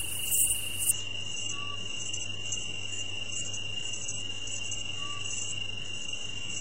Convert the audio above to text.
(no speech)